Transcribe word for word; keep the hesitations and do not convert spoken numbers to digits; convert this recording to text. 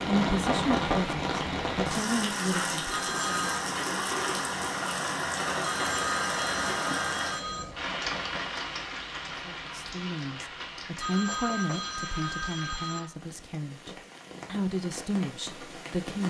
In the position of cortex, the tongue is vertical. A tiny coronet to paint upon the panels of his carriage. How to distinguish the king